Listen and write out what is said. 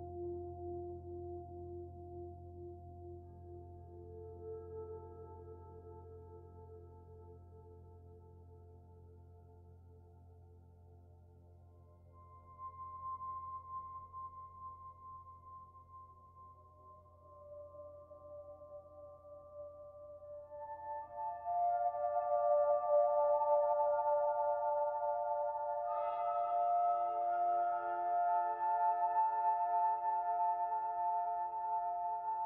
(no speech)